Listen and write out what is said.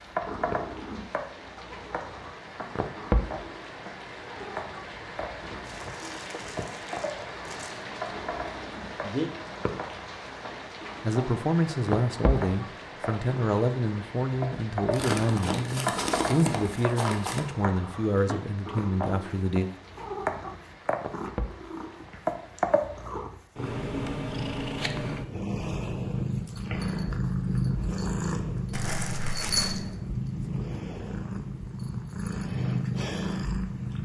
As the performances last all day, from 10 or 11 in the forenoon until 8 or 9 in the evening, going to the theater means much more than a few hours of entertainment after the day.